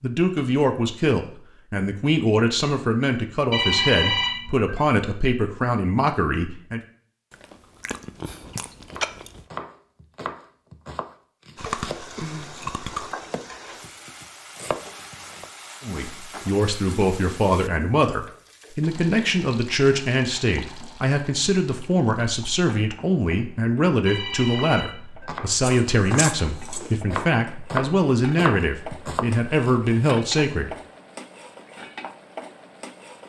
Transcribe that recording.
The Duke of York was killed, and the Queen ordered some of her men to cut off his head, put upon it a paper crown in mockery, and yours through both your father and mother. In the connection of the church and state, I have considered the former as subservient only and relative to the latter, a salutary maxim, if in fact, as well as in narrative, it had ever been held sacred.